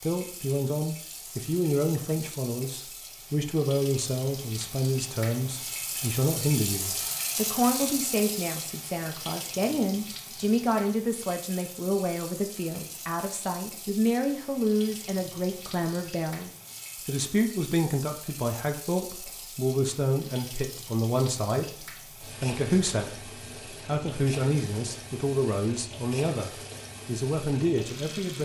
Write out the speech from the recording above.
Still, he went on, if you and your own French followers wish to avail yourselves of the Spaniards' terms, we shall not hinder you. The corn will be safe now, said Santa Claus. Get in. Jimmy got into the sledge and they flew away over the fields, out of sight, with merry halloos and a great clamour of bells. The dispute was being conducted by Hagthorpe, Wolverstone and Pitt on the one side, and Cahusac, out of whose uneasiness with all the rows, on the other. Is a weapon dear to every adventurer.